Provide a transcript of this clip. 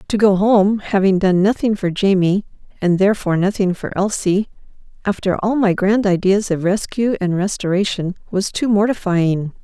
To go home, having done nothing for Jamie, and therefore nothing for Elsie, after all my grand ideas of rescue and restoration, was too mortifying.